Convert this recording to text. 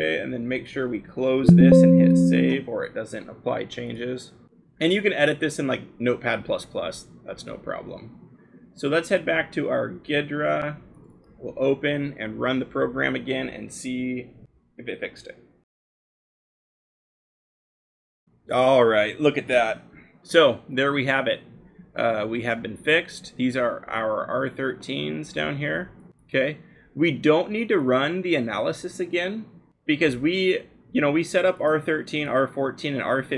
And then make sure we close this and hit save, or it doesn't apply changes. And you can edit this in like Notepad++. That's no problem. So let's head back to our Ghidra. We'll open and run the program again and see if it fixed it. All right, look at that. So there we have it. We have been fixed. These are our R13s down here. Okay. We don't need to run the analysis again because we set up R13, R14, and R15